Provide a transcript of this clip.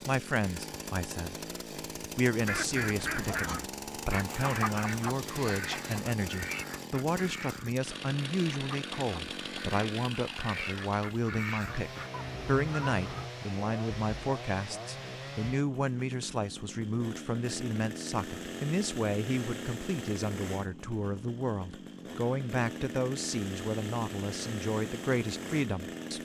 My friends, I said, we are in a serious predicament, but I'm counting on your courage and energy. The water struck me as unusually cold, but I warmed up promptly while wielding my pick. During the night, in line with my forecasts, a new 1-meter slice was removed from this immense socket. In this way, he would complete his underwater tour of the world, going back to those seas where the Nautilus enjoyed the greatest freedom.